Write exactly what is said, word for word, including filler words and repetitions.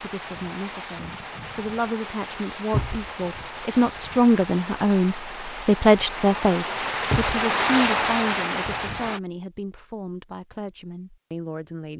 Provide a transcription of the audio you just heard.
but this was not necessary, for the lover's attachment was equal, if not stronger than her own. They pledged their faith, which was esteemed as binding as if the ceremony had been performed by a clergyman. Lords and ladies